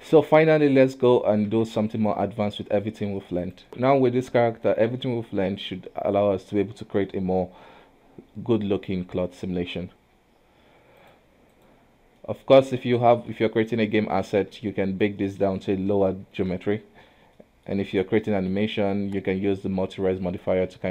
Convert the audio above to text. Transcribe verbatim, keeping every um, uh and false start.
So finally, let's go and do something more advanced with everything we've learned. Now with this character, everything we've learned should allow us to be able to create a more good looking cloth simulation. Of course, if you have if you're creating a game asset, you can break this down to a lower geometry, and if you're creating animation, you can use the multi-res modifier to kind